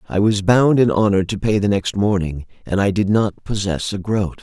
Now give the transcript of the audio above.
I was bound and honored to pay the next morning, and I did not possess a groat.